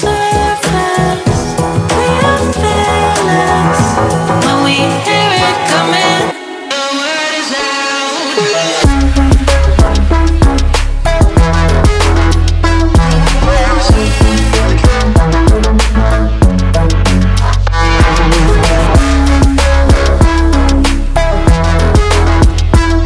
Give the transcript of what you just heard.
(no speech)